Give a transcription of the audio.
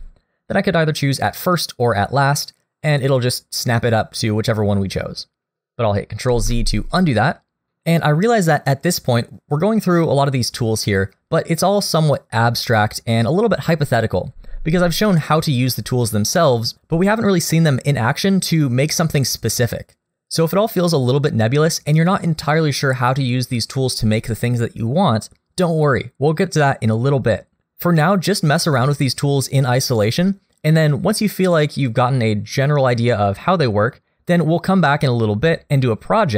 Then I could either choose at first or at last, and it'll just snap it up to whichever one we chose. But I'll hit Control-Z to undo that. And I realize that at this point, we're going through a lot of these tools here, but it's all somewhat abstract and a little bit hypothetical, because I've shown how to use the tools themselves, but we haven't really seen them in action to make something specific. So if it all feels a little bit nebulous and you're not entirely sure how to use these tools to make the things that you want, don't worry, we'll get to that in a little bit. For now, just mess around with these tools in isolation, and then once you feel like you've gotten a general idea of how they work, then we'll come back in a little bit and do a project